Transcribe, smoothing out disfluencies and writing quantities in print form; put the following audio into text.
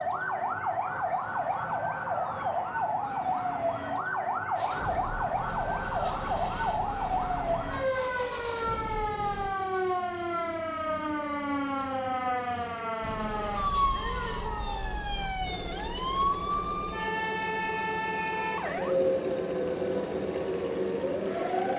(no speech)